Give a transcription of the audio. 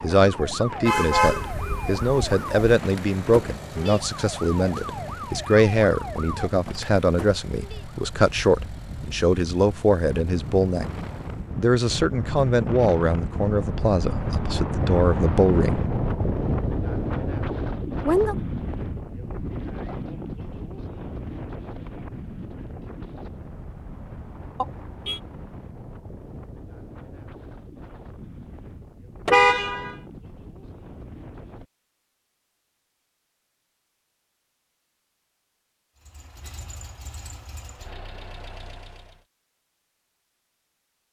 His eyes were sunk deep in his head. His nose had evidently been broken and not successfully mended. His grey hair, when he took off his hat on addressing me, was cut short and showed his low forehead and his bull neck. There is a certain convent wall round the corner of the plaza, opposite the door of the bull ring.